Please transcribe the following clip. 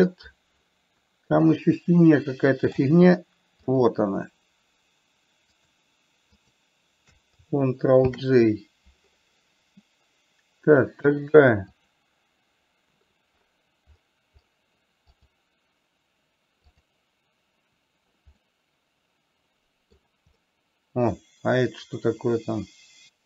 Там еще синяя какая-то фигня. Вот она. Ctrl-J. Так, когда а это что такое там?